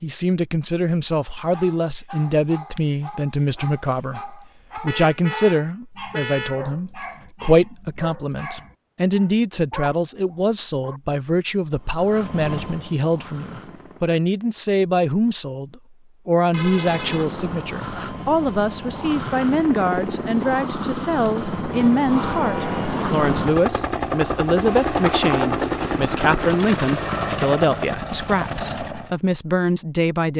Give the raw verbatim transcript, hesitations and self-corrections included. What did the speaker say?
He seemed to consider himself hardly less indebted to me than to Mister Micawber, which I consider, as I told him, quite a compliment. And indeed, said Traddles, it was sold by virtue of the power of management he held from you. But I needn't say by whom sold, or on whose actual signature. All of us were seized by men guards and dragged to cells in men's cart. Lawrence Lewis, Miss Elizabeth McShane, Miss Catherine Lincoln, Philadelphia. Scraps of Miss Burns' day by day